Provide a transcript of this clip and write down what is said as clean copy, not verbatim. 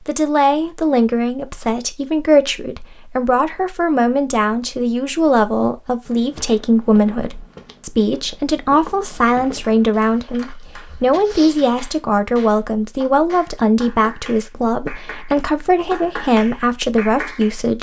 The delay, the lingering, upset even Gertrude, and brought her for a moment down to the usual level of leave-taking womanhood. Speech and an awful silence reigned around him. No enthusiastic ardor welcomed the well-loved Undie back to his club, and comforted him after the rough usage